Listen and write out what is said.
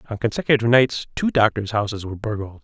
On consecutive nights, 2 doctors' houses were burgled.